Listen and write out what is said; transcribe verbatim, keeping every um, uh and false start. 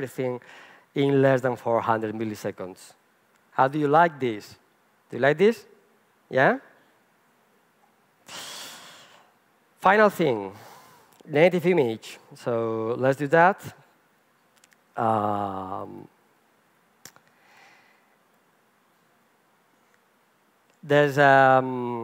everything in less than four hundred milliseconds. How do you like this? Do you like this? Yeah? Final thing, native image. So let's do that. Um, there's um,